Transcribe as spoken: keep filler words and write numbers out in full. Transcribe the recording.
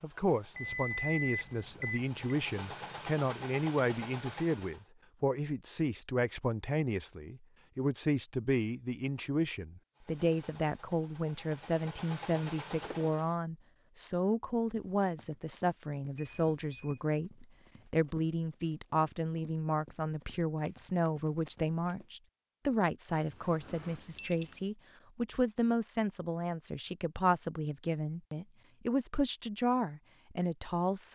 Of course, the spontaneousness of the intuition cannot in any way be interfered with, for if it ceased to act spontaneously, it would cease to be the intuition. The days of that cold winter of seventeen seventy-six wore on. So cold it was that the sufferings of the soldiers were great, their bleeding feet often leaving marks on the pure white snow over which they marched. "The right side, of course," said Missus Tracy, which was the most sensible answer she could possibly have given. It was pushed ajar, and a tall